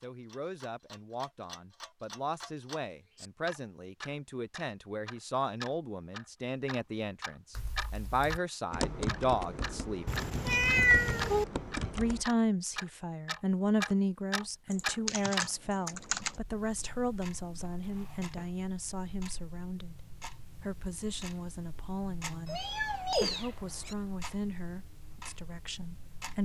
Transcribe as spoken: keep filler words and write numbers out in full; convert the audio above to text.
So he rose up and walked on, but lost his way, and presently came to a tent where he saw an old woman standing at the entrance, and by her side a dog asleep. Three times he fired, and one of the Negroes and two Arabs fell, but the rest hurled themselves on him, and Diana saw him surrounded. Her position was an appalling one, but hope was strong within her, its direction.